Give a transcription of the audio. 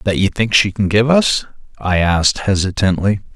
that you think she can give us?" I asked hesitantly.